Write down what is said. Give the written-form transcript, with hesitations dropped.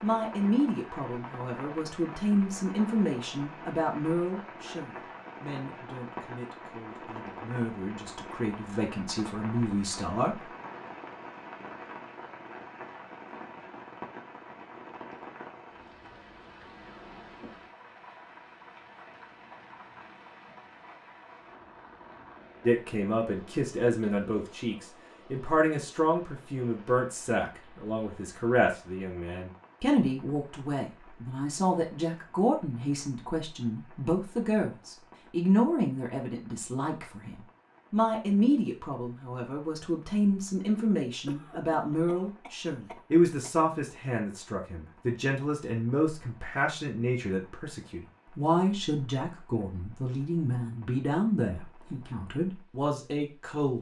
My immediate problem, however, was to obtain some information about Merle Shelley. Men don't commit cold-blooded murder just to create a vacancy for a movie star. Dick came up and kissed Esmond on both cheeks, imparting a strong perfume of burnt sack, along with his caress to the young man. Kennedy walked away, and I saw that Jack Gordon hastened to question both the girls, ignoring their evident dislike for him. My immediate problem, however, was to obtain some information about Merle Shelley. It was the softest hand that struck him, the gentlest and most compassionate nature that persecuted. Why should Jack Gordon, the leading man, be down there? He countered. Was a cold